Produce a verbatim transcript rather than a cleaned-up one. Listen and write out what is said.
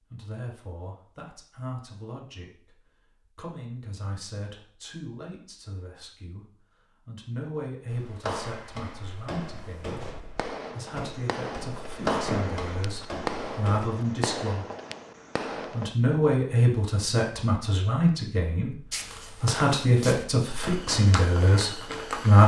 And therefore, that art of logic, coming, as I said, too late to the rescue, and no way able to set matters right again, has had the effect of fixing errors rather than disclosing. And no way able to set matters right again has had the effect of fixing errors rather